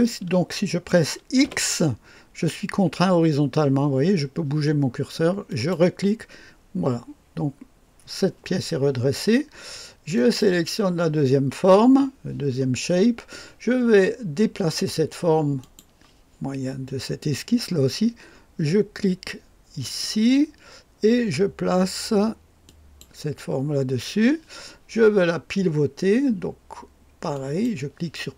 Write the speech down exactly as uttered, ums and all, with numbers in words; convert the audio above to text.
Donc si je presse X, je suis contraint horizontalement. Vous voyez, je peux bouger mon curseur, je reclique. Voilà, donc cette pièce est redressée. Je sélectionne la deuxième forme, le deuxième shape. Je vais déplacer cette forme moyen de cette esquisse là aussi. Je clique ici et je place cette forme là dessus. Je vais la pivoter, donc pareil, je clique sur